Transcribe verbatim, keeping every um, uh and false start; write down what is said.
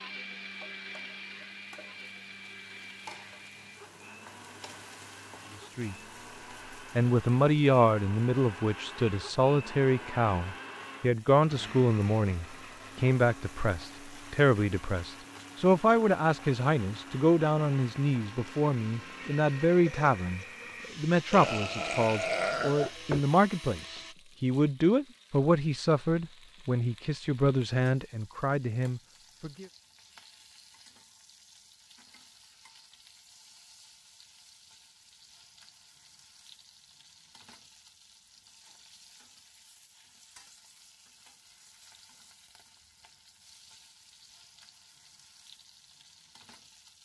Street, and with a muddy yard in the middle of which stood a solitary cow. He had gone to school in the morning, came back depressed, terribly depressed. So if I were to ask His Highness to go down on his knees before me in that very tavern, the Metropolis it's called, or in the marketplace, he would do it? For what he suffered when he kissed your brother's hand and cried to him, "Forgive."